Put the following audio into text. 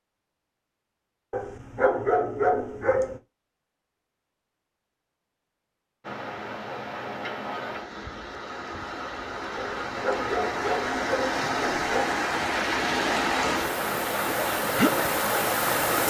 (no speech)